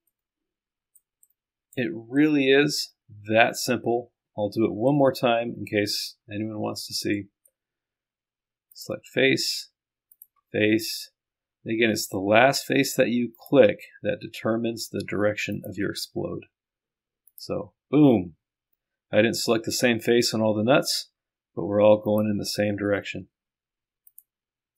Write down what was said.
It really is that simple. I'll do it one more time in case anyone wants to see. Select face, face. Again, it's the last face that you click that determines the direction of your explode. So, boom. I didn't select the same face on all the nuts, but we're all going in the same direction.